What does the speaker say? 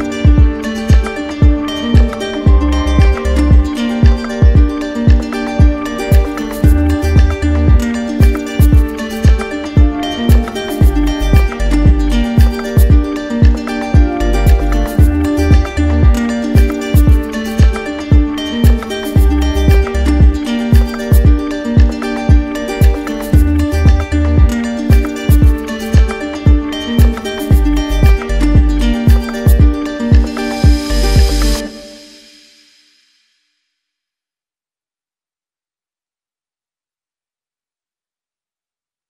(no speech)